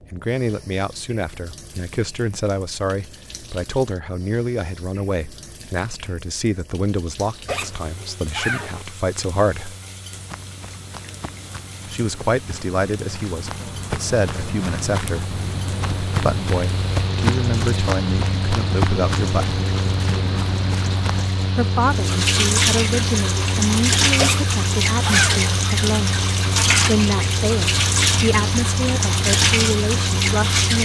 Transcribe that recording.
and Granny let me out soon after, and I kissed her and said I was sorry, but I told her how nearly I had run away, and asked her to see that the window was locked next time so that I shouldn't have to fight so hard. She was quite as delighted as he was, but said a few minutes after, "Button boy, do you remember telling me you couldn't live without your button?" Her father and she had originated a mutually protected atmosphere of love. When that failed, the atmosphere of earthly relation rushed